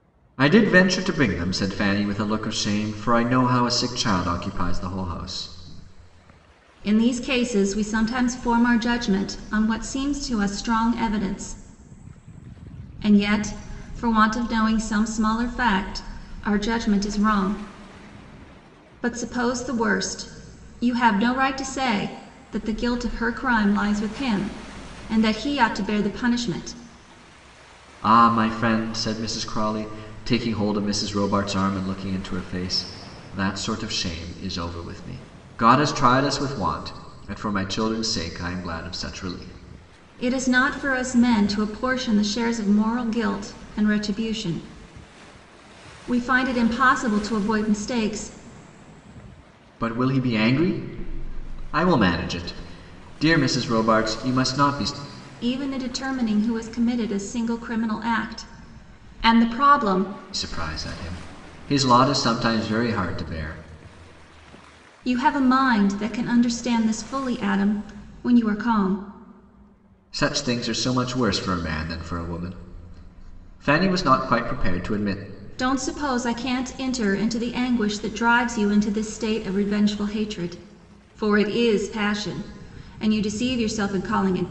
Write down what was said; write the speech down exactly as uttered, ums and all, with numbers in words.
"I did venture to bring them," said Fanny, with a look of shame, "for I know how a sick child occupies the whole house." In these cases we sometimes form our judgment on what seems to us strong evidence, and yet, for want of knowing some smaller fact, our judgment is wrong. But suppose the worst. You have no right to say that the guilt of her crime lies with him, and that he ought to bear the punishment. "Ah, my friend," said Missus Crawley, taking hold of Missus Robarts' arm and looking into her face, "that sort of shame is over with me. God has tried us with want, and for my children's sake I am glad of such relief." It is not for us men to apportion the shares of moral guilt and retribution. We find it impossible to avoid mistakes. "But will he be angry?" "I will manage it. Dear Missus Robarts, you must not be..." Even in determining who has committed a single criminal act. And the problem... Surprise at him. His lot is sometimes very hard to bear. You have a mind that can understand this fully, Adam, when you are calm. Such things are so much worse for a man than for a woman. Fanny was not quite prepared to admit. Don't suppose I can't enter into the anguish that drives you into this state of revengeful hatred. For it is passion, and you deceive yourself in calling it